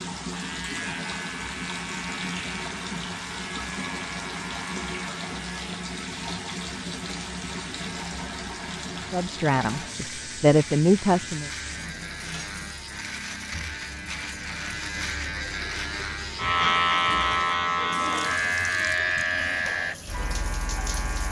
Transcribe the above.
Substratum, that if the new customer